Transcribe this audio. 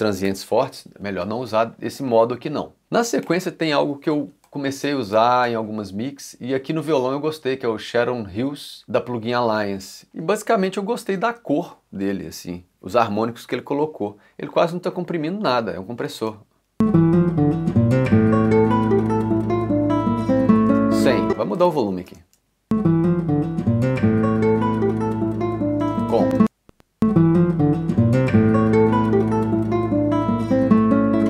transientes fortes, é melhor não usar esse modo aqui não. Na sequência tem algo que eu comecei a usar em algumas mix e aqui no violão eu gostei, que é o Sharon Hills da Plugin Alliance. E basicamente eu gostei da cor dele, assim, os harmônicos que ele colocou. Ele quase não está comprimindo nada, é um compressor. Vai mudar o volume aqui. Com.